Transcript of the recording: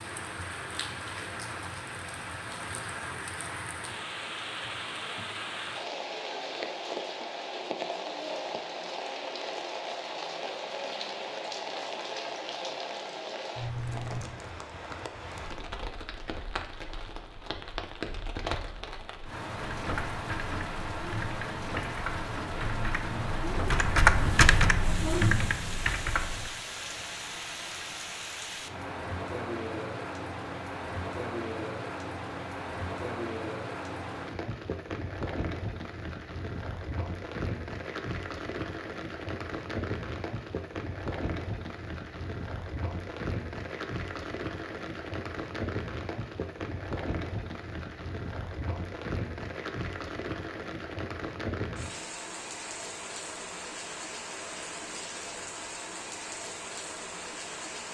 (no speech)